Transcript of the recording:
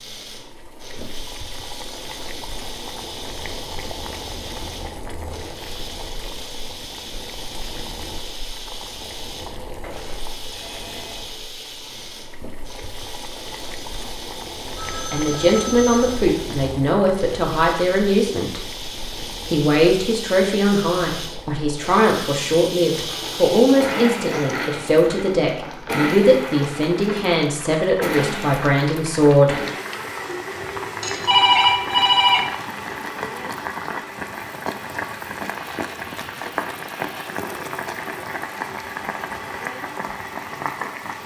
And the gentleman on the poop made no effort to hide their amusement. He waved his trophy on high, but his triumph was short-lived, for almost instantly it fell to the deck, and with it the offending hand severed at the wrist by Brandon's sword.